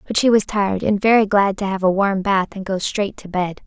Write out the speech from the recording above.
but she was tired and very glad to have a warm bath and go straight to bed.